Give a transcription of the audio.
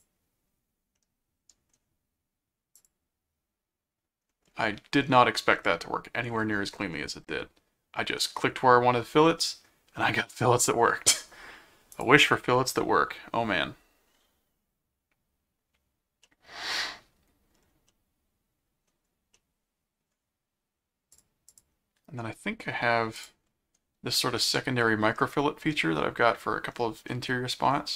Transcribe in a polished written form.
I did not expect that to work anywhere near as cleanly as it did. I just clicked where I wanted fillets, and I got fillets that worked. A wish for fillets that work. Oh man. And then I think I have this sort of secondary microfillet feature that I've got for a couple of interior spots.